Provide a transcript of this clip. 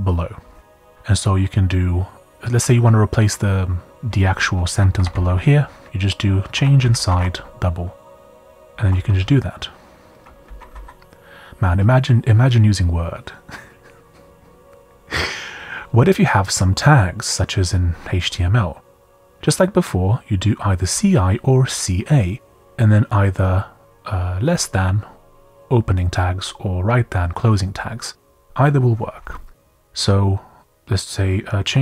below. And so you can do, let's say you want to replace the actual sentence below here, you just do change inside double, and then you can just do that. Man, imagine using Word. What if you have some tags, such as in HTML? Just like before, you do either CI or CA, and then either less than opening tags or right than closing tags. Either will work. So let's say change